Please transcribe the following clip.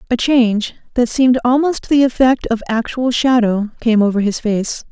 A change that seemed almost the effect of actual shadow came over his face.